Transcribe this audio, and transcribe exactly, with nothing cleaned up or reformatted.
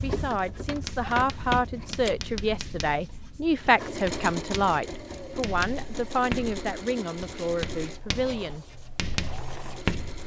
Besides, since the half-hearted search of yesterday, new facts have come to light. For one, the finding of that ring on the floor of Food's pavilion.